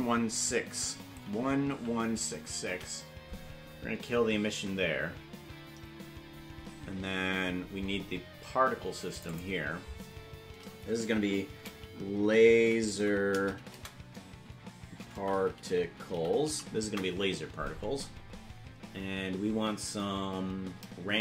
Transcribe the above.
1166. We're going to kill the emission there. And then we need the particle system here. This is going to be laser particles. This is going to be laser particles. And we want some